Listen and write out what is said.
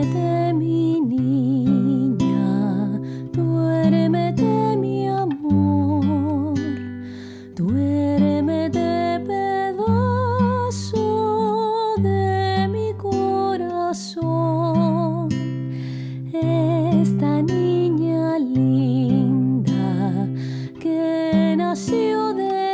(no speech)